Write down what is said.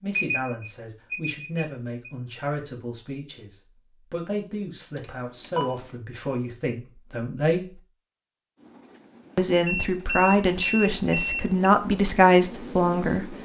Mrs. Allen says we should never make uncharitable speeches, but they do slip out so often before you think, don't they? Was in through pride and truishness could not be disguised longer.